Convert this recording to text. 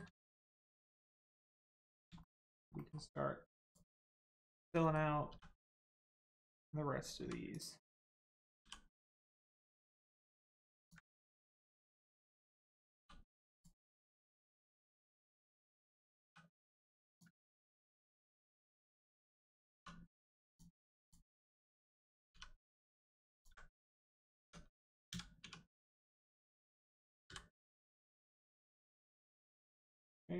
we can start filling out the rest of these.